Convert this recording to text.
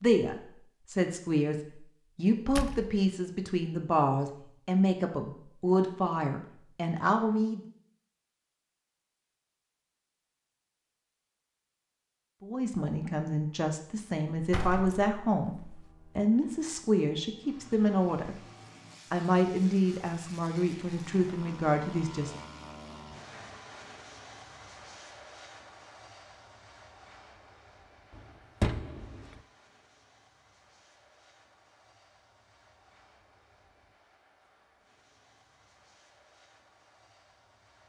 "There," said Squeers, "you poke the pieces between the bars and make up a wood fire, and I'll read." Boys' money comes in just the same as if I was at home, and Mrs. Squeers, she keeps them in order. I might indeed ask Marguerite for the truth in regard to these just